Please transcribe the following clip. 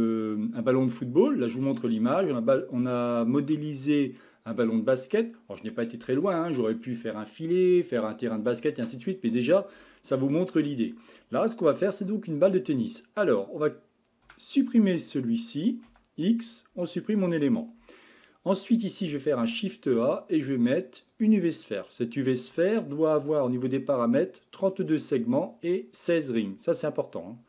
un ballon de football. Là, je vous montre l'image. On a modélisé un ballon de basket. Alors, je n'ai pas été très loin, hein. J'aurais pu faire un filet, faire un terrain de basket et ainsi de suite. Mais déjà, ça vous montre l'idée. Là, ce qu'on va faire, c'est donc une balle de tennis. Alors, on va supprimer celui-ci. X, on supprime mon élément. Ensuite, ici, je vais faire un Shift A et je vais mettre une UV-sphère. Cette UV-sphère doit avoir, au niveau des paramètres, 32 segments et 16 rings. Ça, c'est important, hein.